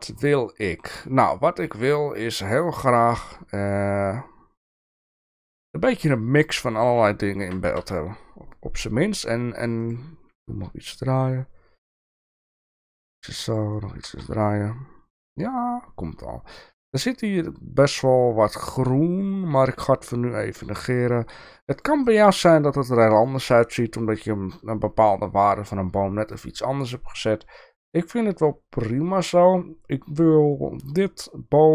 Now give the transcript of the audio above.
wat wil ik? Nou, wat ik wil is heel graag een beetje een mix van allerlei dingen in beeld hebben. Op zijn minst. En nog iets draaien. Zo, nog iets te draaien. Ja, komt al. Er zit hier best wel wat groen, maar ik ga het voor nu even negeren. Het kan bij jou zijn dat het er heel anders uitziet, omdat je een bepaalde waarde van een boom net of iets anders hebt gezet. Ik vind het wel prima zo. Ik wil dit boom